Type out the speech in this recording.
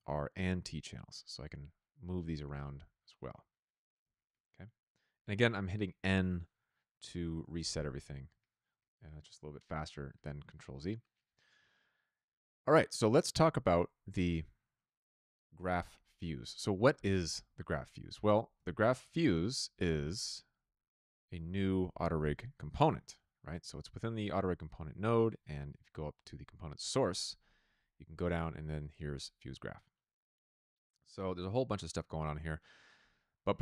R and T channels. So I can move these around as well. Okay. And again, I'm hitting N to reset everything. Just a little bit faster than Control Z. All right, so let's talk about the graph fuse. So what is the graph fuse? Well, the graph fuse is a new AutoRig component, right? So it's within the AutoRig component node, and if you go up to the component source, you can go down and then here's fuse graph. So there's a whole bunch of stuff going on here.